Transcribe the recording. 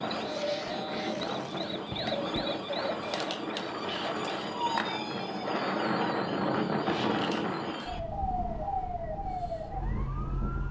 (no speech)